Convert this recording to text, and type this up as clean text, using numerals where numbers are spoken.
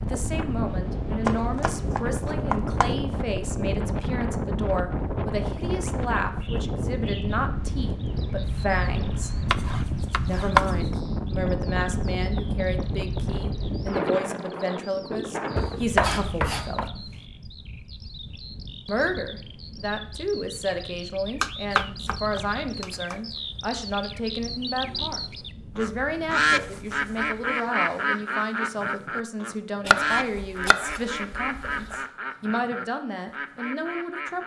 At the same moment, an enormous, bristling and clayey face made its appearance at the door, with a hideous laugh which exhibited not teeth, but fangs. "Never mind," murmured the masked man who carried the big key, in the voice of a ventriloquist. "He's a tough old fellow." Murder. That, too, is said occasionally, and, so far as I am concerned, I should not have taken it in bad part. It is very natural that you should make a little row when you find yourself with persons who don't inspire you with sufficient confidence. You might have done that, and no one would have troubled